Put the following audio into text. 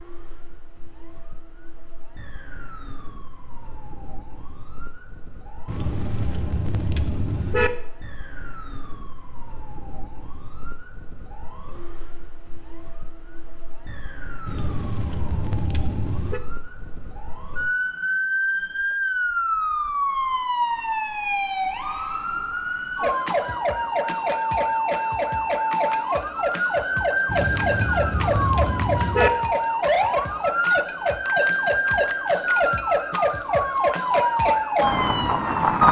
(no speech)